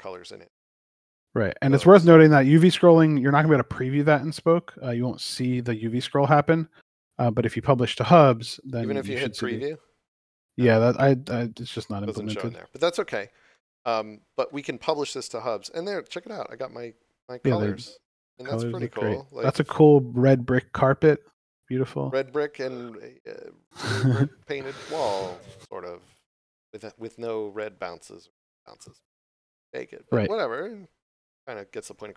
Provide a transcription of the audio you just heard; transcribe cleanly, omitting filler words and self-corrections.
colors in it. Right, and it's worth noting that UV scrolling, you're not going to be able to preview that in Spoke. You won't see the UV scroll happen. But if you publish to hubs, then even if you hit preview, it's just not implemented. Doesn't show in there, but that's okay. But we can publish this to hubs, and there, check it out. I got my colors, and that's pretty cool. Like, that's a cool red brick carpet, beautiful. Red brick and painted wall, sort of, with no red bounces. Take it, but right? Whatever. Kind of gets the point.